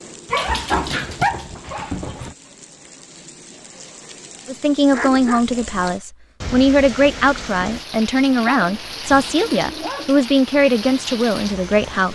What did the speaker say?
Was thinking of going home to the palace when he heard a great outcry and turning around, saw Celia, who was being carried against her will into the great house.